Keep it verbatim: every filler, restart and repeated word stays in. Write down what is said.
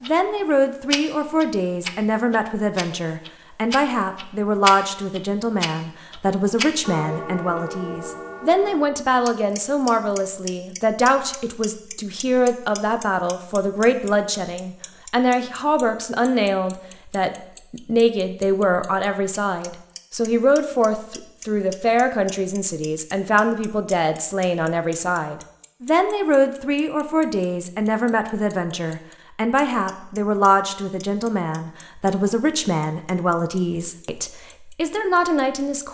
Then they rode three or four days, and never met with adventure, and by hap they were lodged with a gentle man, that was a rich man and well at ease. Then they went to battle again so marvellously, that doubt it was to hear of that battle for the great bloodshedding, and their hauberks unnailed, that naked they were on every side. So he rode forth th through the fair countries and cities, and found the people dead, slain on every side. Then they rode three or four days, and never met with adventure, and by hap they were lodged with a gentle man, that was a rich man and well at ease. Is there not a knight in this court?